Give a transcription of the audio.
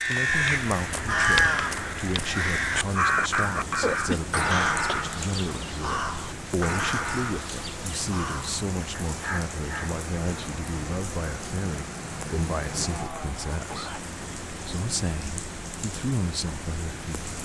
Making her mouth mature, to which she had harnessed swans instead of the bats which generally were. For when she flew with them, you see it was so much more flattering to my vanity to be loved by a fairy than by a simple princess. So saying, he threw himself at her feet.